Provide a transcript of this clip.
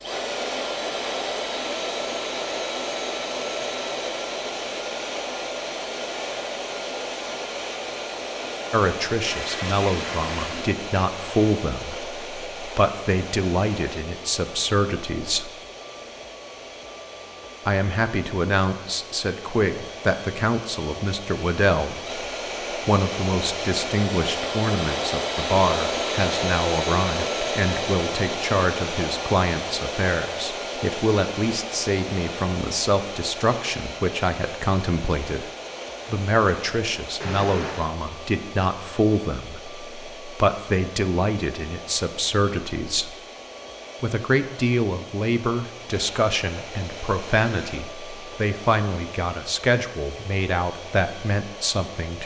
Meretricious melodrama did not fool them, but they delighted in its absurdities. "I am happy to announce," said Quig, "that the counsel of Mr. Waddell, one of the most distinguished ornaments of the bar, has now arrived, and will take charge of his client's affairs. It will at least save me from the self-destruction which I had contemplated." The meretricious melodrama did not fool them, but they delighted in its absurdities. With a great deal of labor, discussion, and profanity, they finally got a schedule made out that meant something